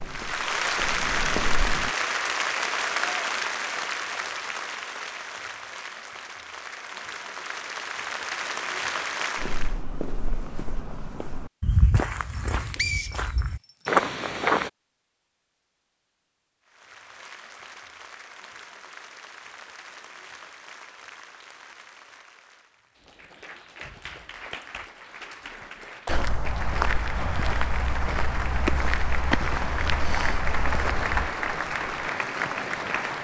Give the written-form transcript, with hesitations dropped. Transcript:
(no speech)